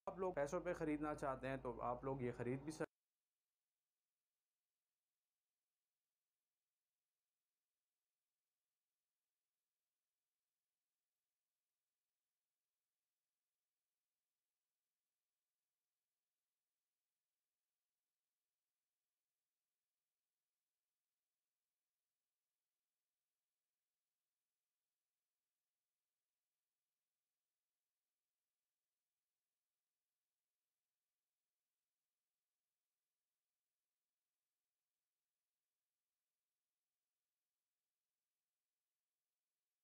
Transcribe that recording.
आप लोग पैसों पे ख़रीदना चाहते हैं तो आप लोग ये ख़रीद भी सकते